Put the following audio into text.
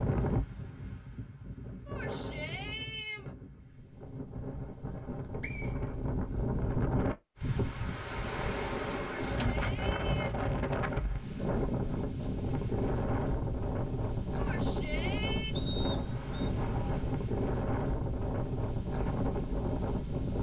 For shame!